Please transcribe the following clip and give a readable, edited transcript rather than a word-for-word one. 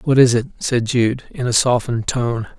"What is it?" said Jude, in a softened tone.